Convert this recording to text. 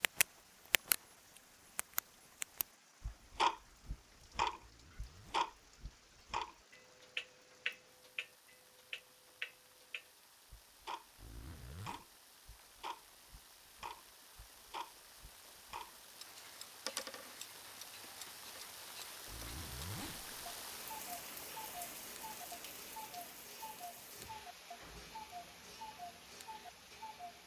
(no speech)